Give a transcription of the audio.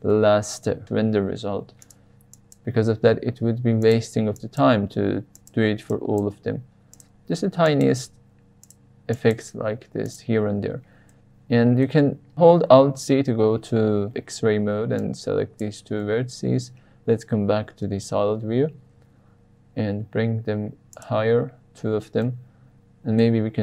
last step, render result. Because of that, it would be wasting of the time to do it for all of them. Just the tiniest effects like this here and there. And you can hold Alt-C to go to X-ray mode and select these two vertices. Let's come back to the solid view and bring them higher, two of them. And maybe we can